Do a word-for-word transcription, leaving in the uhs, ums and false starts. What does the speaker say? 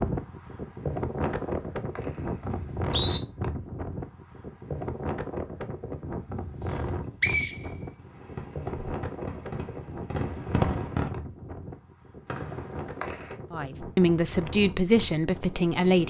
Assuming the subdued position befitting a lady.